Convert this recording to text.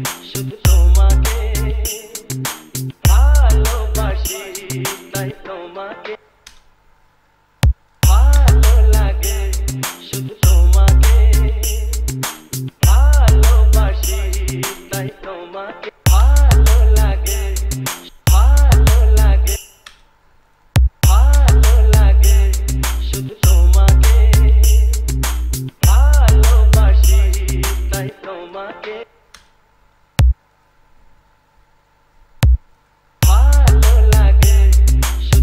শুধু তোমাকে ভালোবাসি, তাই তোমাকে ভালো লাগে, শুধু তোমাকে ভালোবাসি, তাই তোমাকে ভালো লাগে, ভালো লাগে, ভালো লাগে, শুধু তোমাকে ভালোবাসি, তাই তোমাকে